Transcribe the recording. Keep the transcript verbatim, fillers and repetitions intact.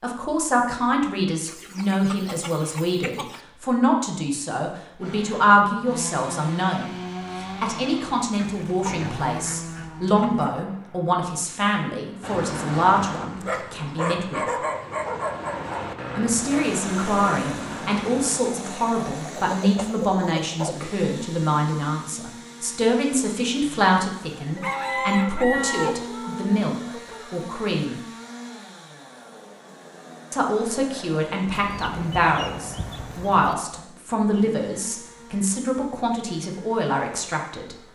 Of course, our kind readers know him as well as we do, for not to do so would be to argue yourselves unknown. At any continental watering place, Longbow, or one of his family, for it is a large one, can be met with. A mysterious inquiry and all sorts of horrible but needful abominations occur to the mind in answer. Stir in sufficient flour to thicken and pour to it the milk or cream. Are also cured and packed up in barrels, whilst from the livers considerable quantities of oil are extracted,